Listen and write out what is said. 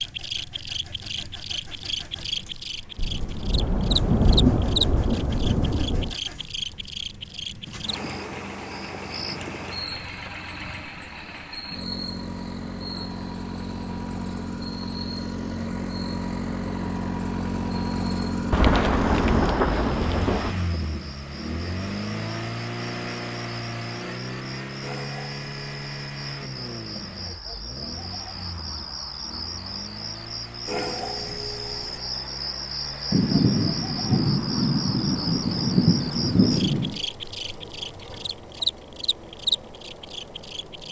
(no speech)